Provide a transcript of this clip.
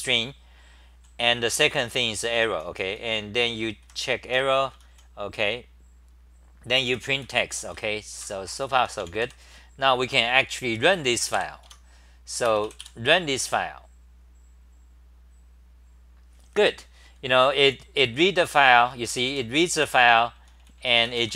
string, and the second thing is error. Okay, and then you check error. Okay, then you print text. Okay, so far so good. Now we can actually run this file. So run this file. Good. You know, it read the file. You see, it reads the file, and it